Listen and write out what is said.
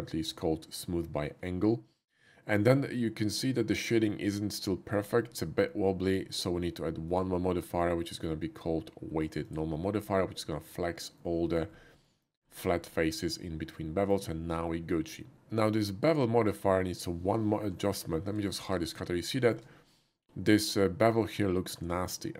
at least called smooth by angle. And then you can see that the shading isn't still perfect, it's a bit wobbly, so we need to add one more modifier, which is going to be called weighted normal modifier, which is going to flex all the flat faces in between bevels, and now we Gucci. Now this bevel modifier needs one more adjustment. Let me just hide this cutter. You see that this bevel here looks nasty,